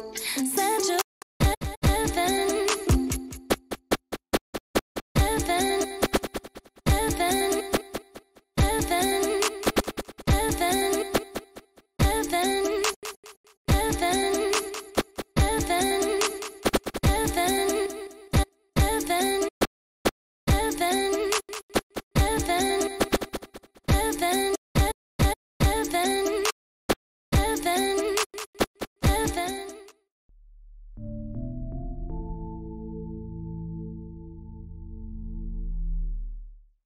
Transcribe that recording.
(no speech)